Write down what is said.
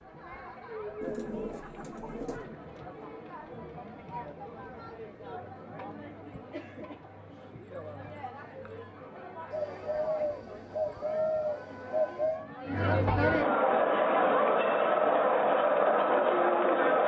(no speech)